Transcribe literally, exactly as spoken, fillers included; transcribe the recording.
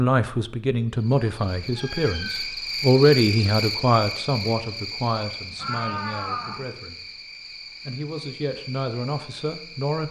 Life was beginning to modify his appearance. Already he had acquired somewhat of the quiet and smiling air of the brethren, and he was as yet neither an officer nor a